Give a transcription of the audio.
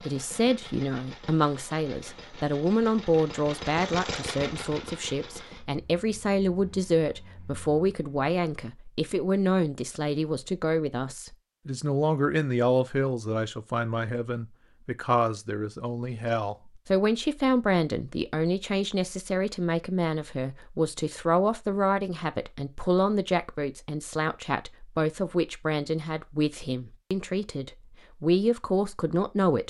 It is said, you know, among sailors, that a woman on board draws bad luck to certain sorts of ships, and every sailor would desert before we could weigh anchor if it were known this lady was to go with us. It is no longer in the olive hills that I shall find my heaven, because there is only hell. So when she found Brandon, the only change necessary to make a man of her was to throw off the riding habit and pull on the jackboots and slouch hat, both of which Brandon had with him. Entreated. We, of course, could not know it,